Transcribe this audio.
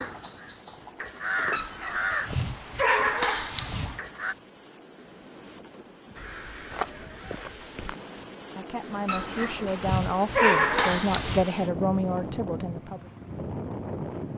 I kept my Mercutio down all through, so as not to get ahead of Romeo or Tybalt in the public.